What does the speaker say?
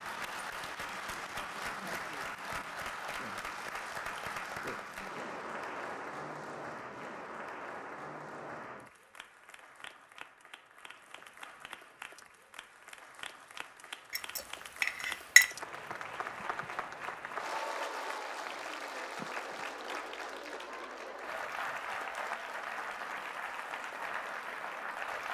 (no speech)